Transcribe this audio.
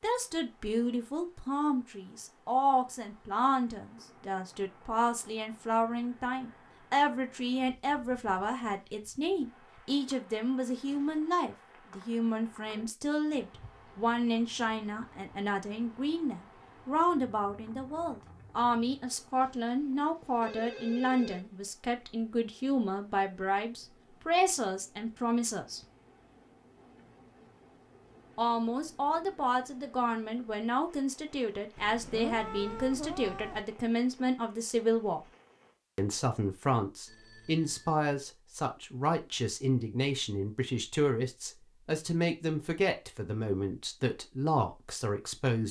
There stood beautiful palm trees, oaks and plantains. There stood parsley and flowering thyme. Every tree and every flower had its name. Each of them was a human life. The human frame still lived, one in China and another in Greenland, round about in the world. Army of Scotland, now quartered in London, was kept in good humour by bribes, praisers and promises. Almost all the parts of the government were now constituted as they had been constituted at the commencement of the Civil War. In southern France, inspires such righteous indignation in British tourists as to make them forget for the moment that larks are exposed